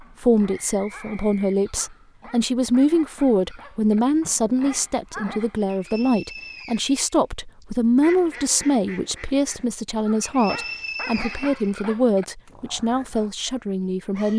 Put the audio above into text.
formed itself upon her lips, and she was moving forward when the man suddenly stepped into the glare of the light, and she stopped with a murmur of dismay which pierced Mr. Challoner's heart and prepared him for the words which now fell shudderingly from her